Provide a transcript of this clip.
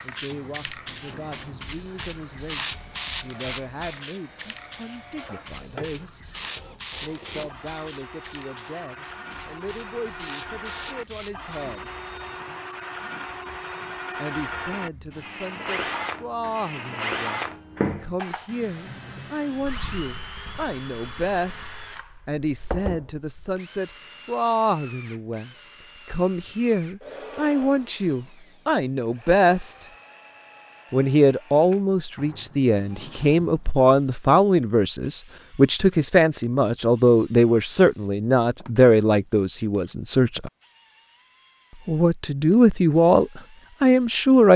A day Rock forgot his wheels and his race. He never had mates, undignified haste. Snake fell down as if he were dead, and Little Boy Blue set his foot on his head. And he said to the sunset far in the west, "Come here, I want you, I know best." And he said to the sunset far in the west, "Come here, I want you, I know best." When he had almost reached the end, he came upon the following verses, which took his fancy much, although they were certainly not very like those he was in search of. "What to do with you all, I am sure